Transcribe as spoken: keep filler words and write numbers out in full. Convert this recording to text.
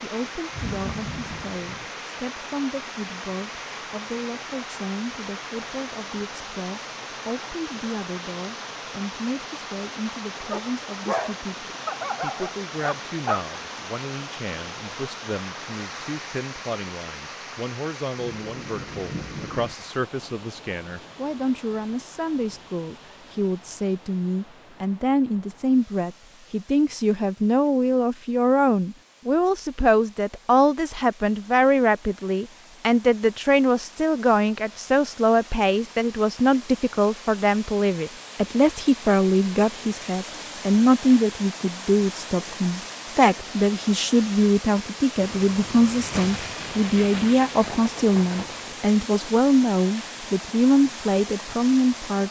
He opens the door of his carriage, steps from the footboard of the local train to the footboard of the express, opened the other door, and made his way into the presence of these two people. He quickly grabbed two knobs, one in each hand, and twisted them to move two thin plotting lines, one horizontal and one vertical, across the surface of the scanner. "Why don't you run a Sunday school?" he would say to me, and then in the same breath, "He thinks you have no will of your own." We will suppose that all this happened very rapidly, and that the train was still going at so slow a pace that it was not difficult for them to leave it. At last he fairly got his head, and nothing that we could do would stop him. The fact that he should be without a ticket would be consistent with the idea of concealment, and it was well known that women played a prominent part